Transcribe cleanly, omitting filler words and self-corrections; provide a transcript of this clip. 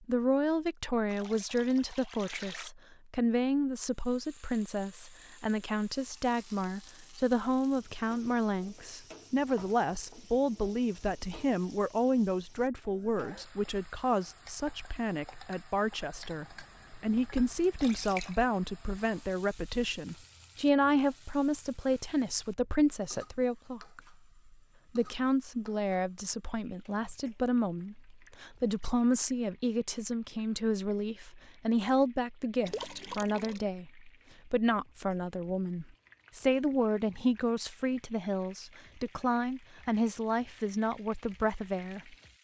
The Royal Victoria was driven to the fortress, conveying the supposed princess and the Countess Dagmar to the home of Count Marlanx. Nevertheless, Bold believed that to him were owing those dreadful words which had caused such panic at Barchester, and he conceived himself bound to prevent their repetition. "She and I have promised to play tennis with the princess at 3 o'clock." The Count's glare of disappointment lasted but a moment. The diplomacy of egotism came to his relief, and he held back the gift for another day, but not for another woman. Say the word and he goes free to the hills. Decline, and his life is not worth the breath of air.